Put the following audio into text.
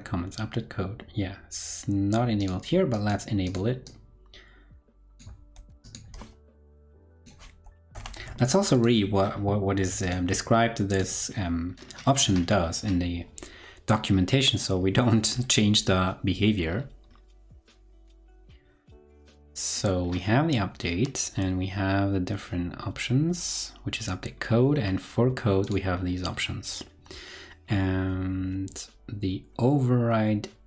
comments, applet code. Yeah, it's not enabled here, but let's enable it. Let's also read what is described this option does in the documentation, so we don't change the behavior. So we have the update and we have the different options, which is update code, and for code we have these options. And the override